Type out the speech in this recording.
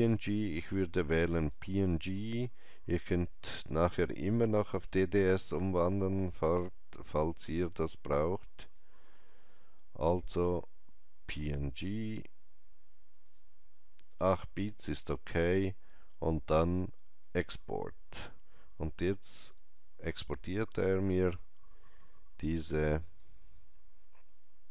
PNG, ich würde wählen PNG. Ihr könnt nachher immer noch auf DDS umwandeln, falls ihr das braucht. Also PNG, 8 Bits ist okay und dann Export. Und jetzt exportiert er mir diese